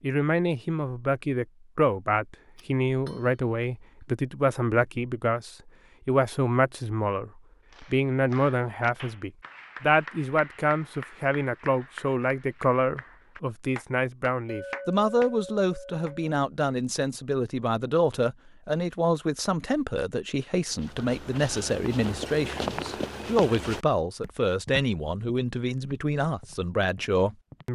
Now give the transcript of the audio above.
It reminded him of Blacky the Crow, but he knew right away that it wasn't Blacky because it was so much smaller, being not more than half as big. That is what comes of having a cloak so like the color of this nice brown leaf. The mother was loath to have been outdone in sensibility by the daughter, and it was with some temper that she hastened to make the necessary ministrations. She always repulsed at first anyone who intervenes between us and Bradshaw.